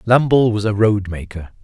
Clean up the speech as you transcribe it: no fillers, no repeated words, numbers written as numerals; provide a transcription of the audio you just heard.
Lamball was a road maker.